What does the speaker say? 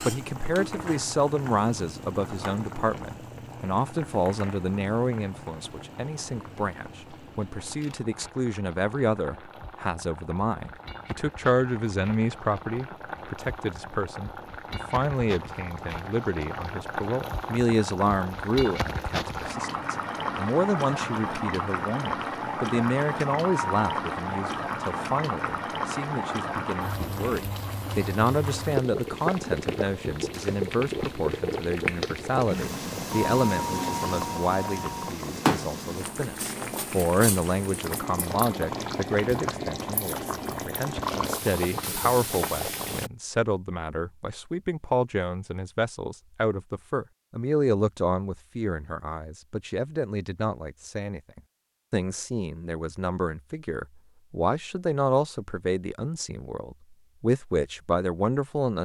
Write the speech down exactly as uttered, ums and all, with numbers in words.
but he comparatively seldom rises above his own department, and often falls under the narrowing influence which any single branch, when pursued to the exclusion of every other, has over the mind. He took charge of his enemy's property, protected his person, and finally obtained him liberty on his parole. Amelia's alarm grew at the Count's persistence, and more than once she repeated her warning, but the American always laughed with amusement until finally, seeing that she was beginning to be worried, they did not understand that the content of notions is in inverse proportion to their universality. The element which is the most widely diffused is also the thinnest. Or, in the language of the common logic, the greater the extension, the less the comprehension. A steady and powerful west wind settled the matter by sweeping Paul Jones and his vessels out of the Firth. Amelia looked on with fear in her eyes, but she evidently did not like to say anything. Things seen, there was number and figure. Why should they not also pervade the unseen world, with which, by their wonderful and